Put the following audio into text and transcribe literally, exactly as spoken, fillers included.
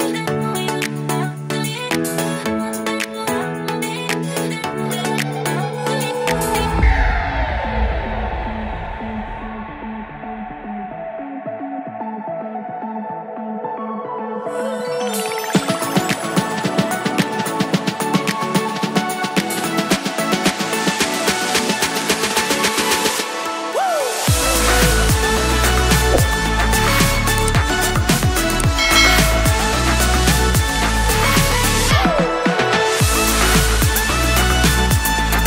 (no speech)